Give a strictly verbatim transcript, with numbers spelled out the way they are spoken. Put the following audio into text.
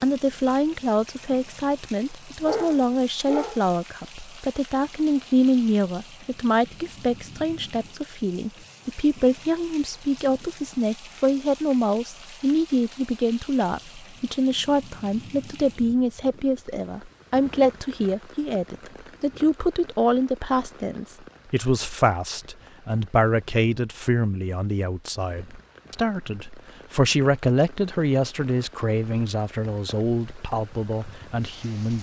Under the flying clouds of her excitement it was no longer a shallow flower cup, but a darkening gleaming mirror that might give back strange depths of feeling. The people, hearing him speak out of his neck, for he had no mouth, immediately began to laugh, which in a short time led to their being as happy as ever. "I am glad to hear," he added, "that you put it all in the past tense." It was fast and barricaded firmly on the outside. Started, for she recollected her yesterday's cravings after those old, palpable, and human